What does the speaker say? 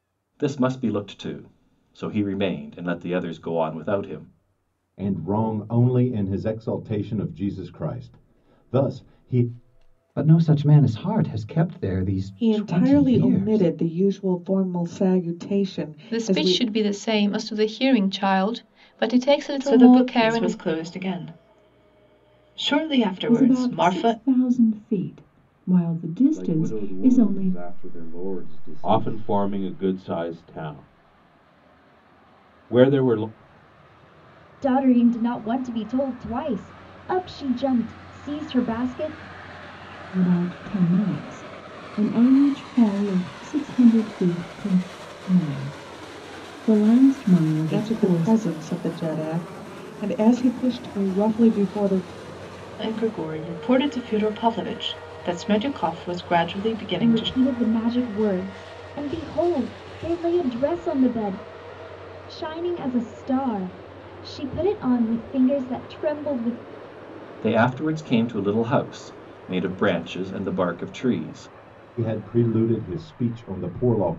This must be looked to, so he remained and let the others go on without him. And wrong only in his exaltation of Jesus Christ. Thus he... But no such man as Hart has kept there these 20 years. He entirely omitted the usual formal salutation. The speech should be the same as to the hearing child, but it takes a little more care. So the bookcase was closed again. Shortly afterwards, Marfa... 6,000 feet, while the distance is only... Often forming a good-sized town. Where there were... Dotterine did not want to be told twice. Up she jumped, seized her basket. About 10 minutes, an average fall of 600 feet per mile. The last mile entered the presence of the Jeddak, and as he pushed through roughly before the... And Grigori reported to Fyodor Pavlovich that Smerdyakov was gradually beginning to... repeated the magic words, and behold, there lay a dress on the bed, shining as a star. She put it on with fingers that trembled with... They afterwards came to a little house, made of branches and the bark of trees. He had preluded his speech on the Poor Law